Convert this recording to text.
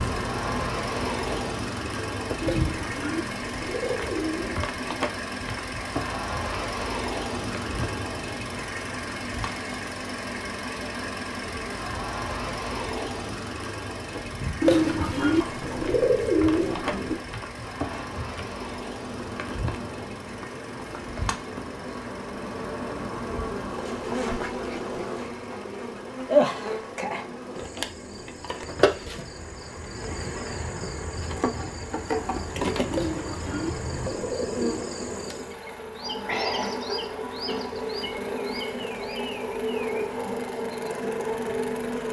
(no speech)